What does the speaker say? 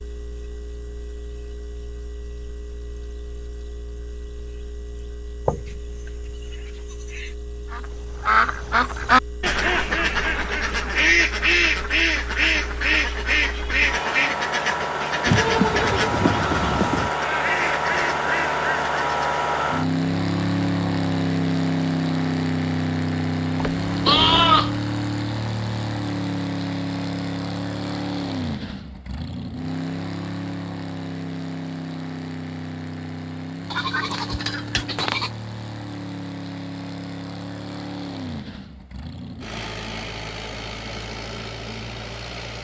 (no speech)